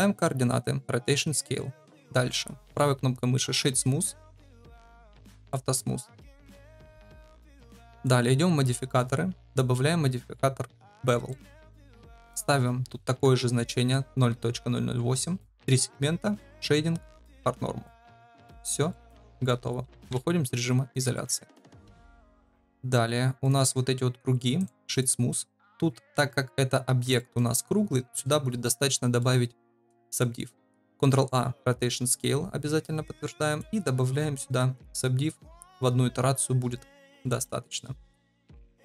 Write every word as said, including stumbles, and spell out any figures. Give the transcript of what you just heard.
Ставим координаты. Rotation Scale. Дальше. Правой кнопкой мыши Shade Smooth. Автосмуз. Далее идем в модификаторы. Добавляем модификатор Bevel. Ставим тут такое же значение ноль точка ноль ноль восемь. Три сегмента. Шейдинг. Hard Normal. Все. Готово. Выходим с режима изоляции. Далее у нас вот эти вот круги. Shade Smooth. Тут, так как это объект у нас круглый, сюда будет достаточно добавить Subdiv. контрол-А Rotation Scale обязательно подтверждаем и добавляем сюда Subdiv. В одну итерацию будет достаточно.